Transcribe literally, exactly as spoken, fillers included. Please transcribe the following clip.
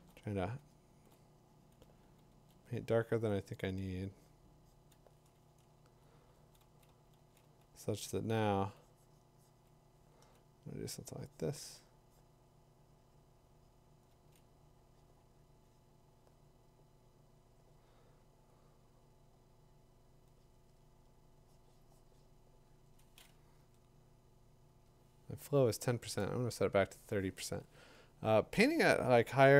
Trying to make it darker than I think I need, such that now I'm gonna do something like this. My flow is ten percent. I'm going to set it back to thirty percent. Uh, painting at like higher